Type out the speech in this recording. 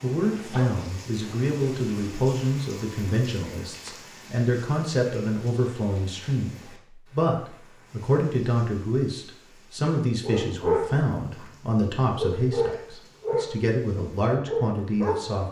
The word found is agreeable to the repulsions of the conventionalists and their concept of an overflowing stream. But, according to Dr. Huist, some of these fishes were found on the tops of haystacks. It's together with a large quantity of soft